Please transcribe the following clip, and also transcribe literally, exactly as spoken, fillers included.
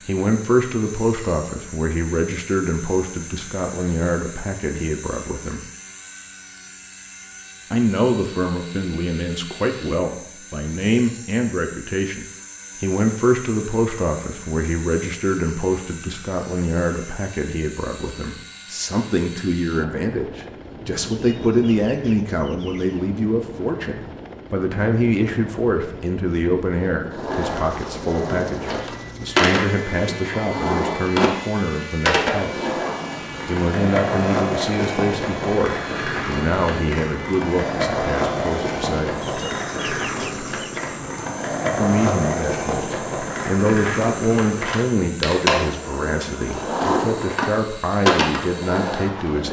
He went first to the post office, where he registered and posted to Scotland Yard a packet he had brought with him. I know the firm of Findlay and Ince quite well, by name and reputation. He went first to the post office, where he registered and posted to Scotland Yard a packet he had brought with him. Something to your advantage. Just what they put in the agony column when they leave you a fortune. By the time he issued forth into the open air, his pockets full of packages, the stranger had passed the shop and was turning the corner of the next house. He wasn't not been able to see his face before, and now he had a good look as he passed close beside him. From even that point, and though the shopwoman plainly doubted his veracity, he kept a sharp eye that he did not take to his